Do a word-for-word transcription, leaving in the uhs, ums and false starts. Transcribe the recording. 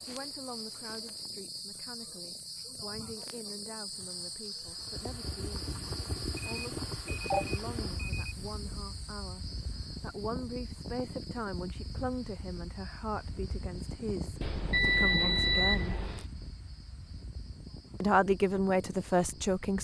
He went along the crowded streets mechanically, winding in and out among the people, but never to the inn. Almost longing for that one half hour, that one brief space of time when she clung to him and her heart beat against his, to come once again. Had hardly given way to the first choking